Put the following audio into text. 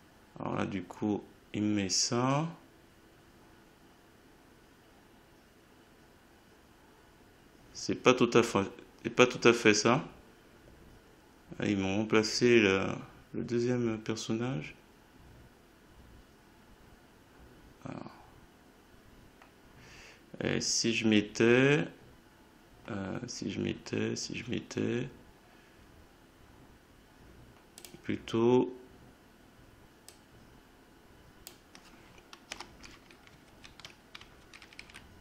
Alors là, du coup, il me met ça. C'est pas tout à fait ça. Là, ils m'ont remplacé le deuxième personnage. Alors. Et si je mettais... plutôt